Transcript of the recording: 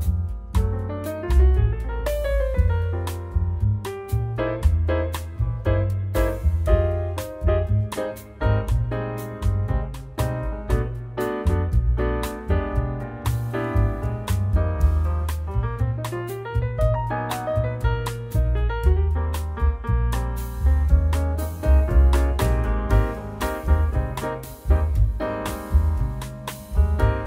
(no speech)